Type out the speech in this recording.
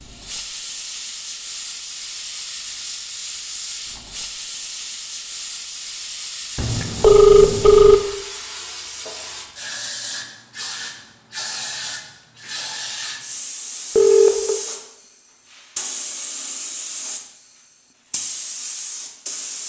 (no speech)